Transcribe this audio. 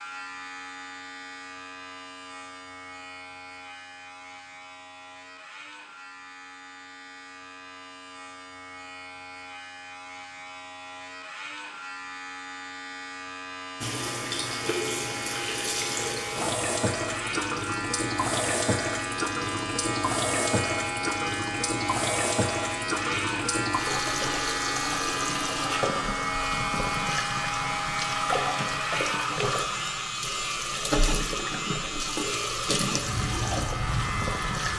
(no speech)